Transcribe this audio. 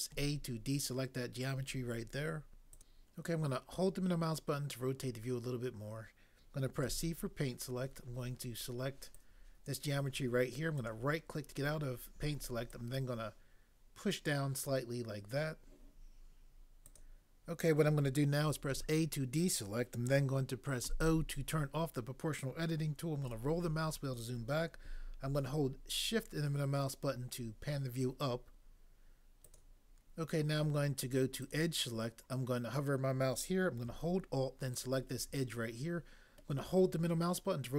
A to deselect that geometry right there. Okay, I'm going to hold them in the mouse button to rotate the view a little bit more. I'm going to press C for paint select. I'm going to select this geometry right here. I'm going to right click to get out of paint select. I'm then going to push down slightly like that. Okay, what I'm going to do now is press A to deselect. I'm then going to press O to turn off the proportional editing tool. I'm going to roll the mouse wheel to zoom back. I'm going to hold Shift and the mouse button to pan the view up. Okay, now I'm going to go to Edge Select. I'm going to hover my mouse here. I'm going to hold Alt, then select this edge right here. I'm going to hold the middle mouse button to